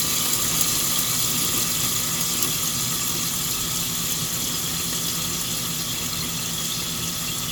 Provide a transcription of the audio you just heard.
(no speech)